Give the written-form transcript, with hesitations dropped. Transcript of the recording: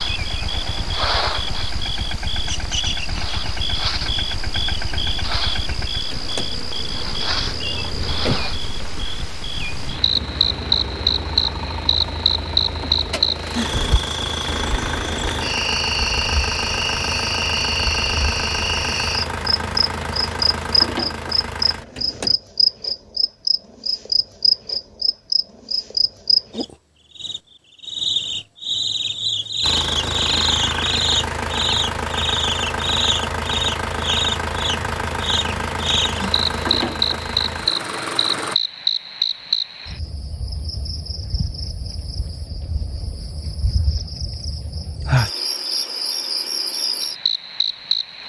(no speech)